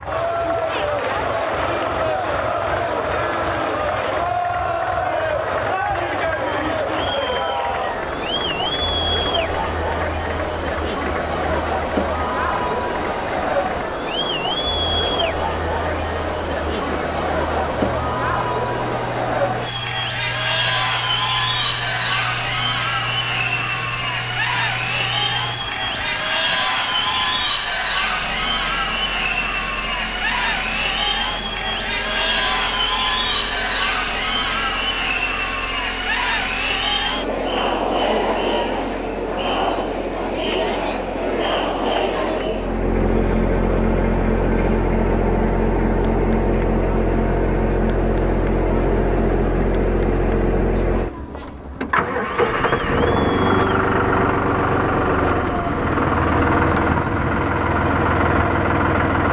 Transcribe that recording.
(no speech)